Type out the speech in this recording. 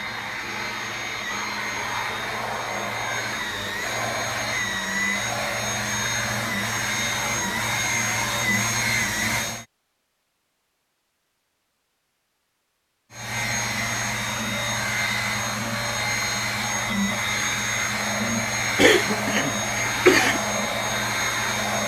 (no speech)